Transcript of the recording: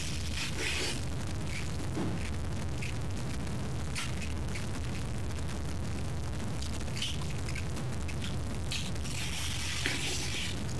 (no speech)